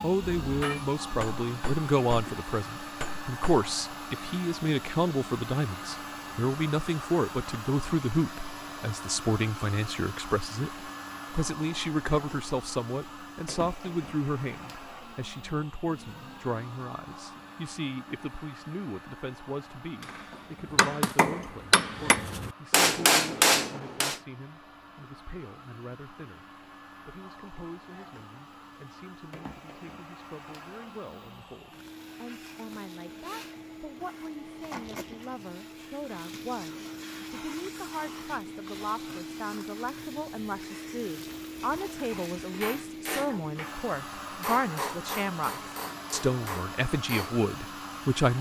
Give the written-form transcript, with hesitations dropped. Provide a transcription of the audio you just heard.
Oh, they will, most probably. Let him go on for the present. And of course, if he is made accountable for the diamonds, there will be nothing for it but to go through the hoop, as the sporting financier expresses it. Presently, she recovered herself somewhat, and softly withdrew her hand, as she turned towards me, drying her eyes. You see, if the police knew what the defense was to be, they could revise their own plan. He said I had once seen him, and was pale and rather thinner, but he was composed in his manner, and seemed to me to be taking his trouble very well on the whole. And am I like that? But what were you saying that your lover, Bodog, was? To beneath the hard crust of the lobsters found a delectable and luscious food. On the table was a roast sirloin of pork, garnished with shamrocks. Stone or an effigy of wood, which I